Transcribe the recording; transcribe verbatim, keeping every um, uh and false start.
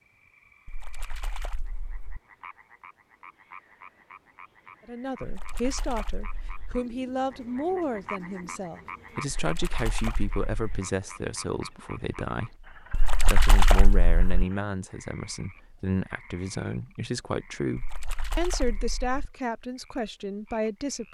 Another, his daughter, whom he loved more than himself. It is tragic how few people ever possess their souls before they die. Nothing is more rare in any man, says Emerson, than an act of his own. It is quite true. Answered the staff captain's question by a discipline.